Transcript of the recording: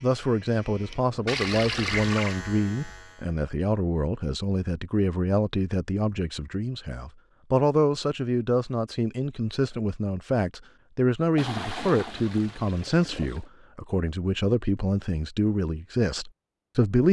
Thus, for example, it is possible that life is one long dream, and that the outer world has only that degree of reality that the objects of dreams have. But although such a view does not seem inconsistent with known facts, there is no reason to prefer it to the common sense view, according to which other people and things do really exist. To believe